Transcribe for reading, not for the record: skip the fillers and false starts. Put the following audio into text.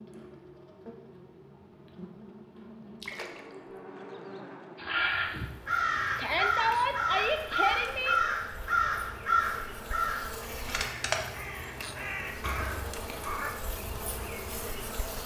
(no speech)